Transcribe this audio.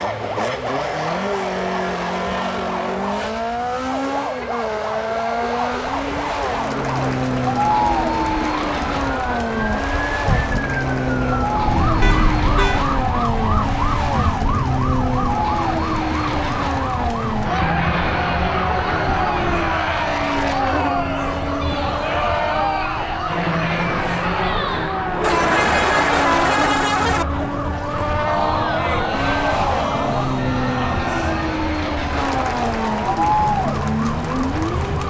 (no speech)